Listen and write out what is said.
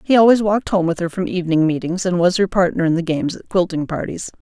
He always walked home with her from evening meetings and was her partner in the games at quilting parties.